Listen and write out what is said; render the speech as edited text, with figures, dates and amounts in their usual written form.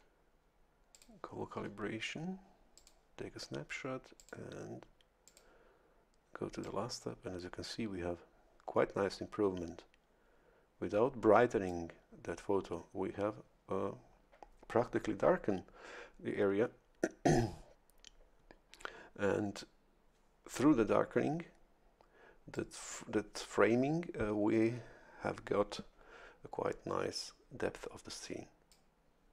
Color calibration, take a snapshot and go to the last step, and as you can see we have quite nice improvement. Without brightening that photo, we have practically darkened the area and through the darkening, that framing, we have got a quite nice depth of the scene.